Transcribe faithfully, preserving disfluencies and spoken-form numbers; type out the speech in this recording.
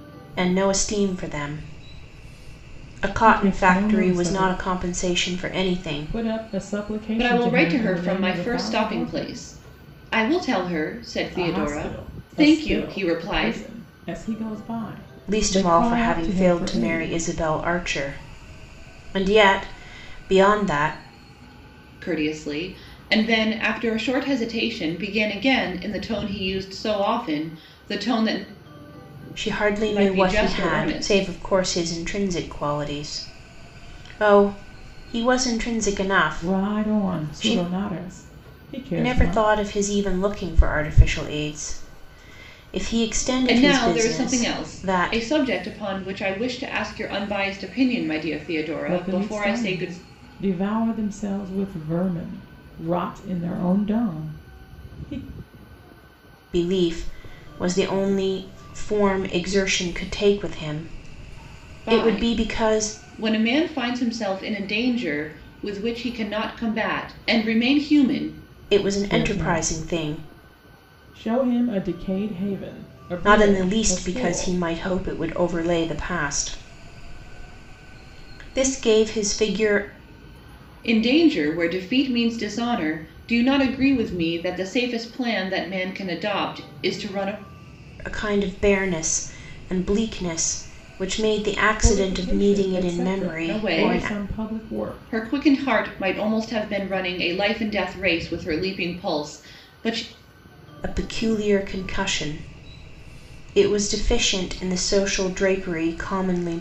and no esteem for them. A cotton factory was not a compensation for anything. Put up a supplication but I will write to her from my first stopping place. I will tell her, said Theodora. Thank you, he replied. As he goes by. Least of all for having failed to marry Isabel Archer. And yet, beyond that, courteously, and then, after a short hesitation, began again in the tone he used so often, the tone that she hardly knew what he had, save of course his intrinsic qualities. Oh, he was intrinsic enough. Right on, she never thought of his even looking for artificial aids. If he extended his business... And now there is something else, that, a subject upon which I wish to ask your unbiased opinion, my dear Theodora, before I say good... Devour themselves with vermin, rot in their own dung. He... Belief was the only form exertion could take with him. Fine. It would be because... When a man finds himself in a danger with which he cannot combat and remain human... It was an enterprising thing. Show him a decayed haven. A not in the least because he might hope it would overlay the past. This gave his figure... In danger, where defeat means dishonor, do you not agree with me that the safest plan that man can adopt is to run a... a kind of bareness and bleakness, which made the accident of meeting it in memory or in some public work. Her quickened heart might almost have been running a life and death race with her leaping pulse, but she... a peculiar concussion. It was deficient in the social drapery commonly